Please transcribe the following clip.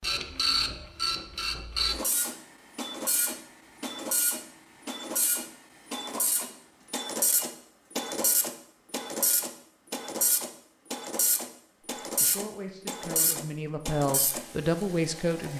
The short waisted coat of mini lapels, the double waistcoat of